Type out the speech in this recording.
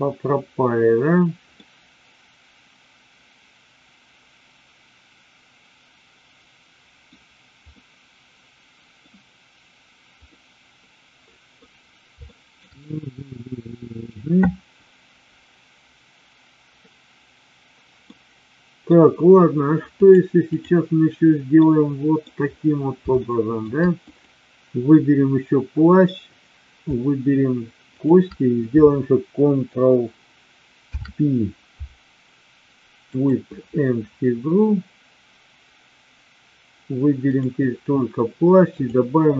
Пропали, да? Так, ладно, а что если сейчас мы еще сделаем вот таким вот образом, да? Выберем еще плащ, выберем кости и сделаем еще Ctrl-P with empty group. Выберем теперь только плащ и добавим